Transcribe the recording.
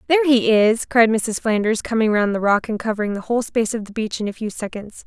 "There he is!" cried Mrs. Flanders, coming round the rock and covering the whole space of the beach in a few seconds.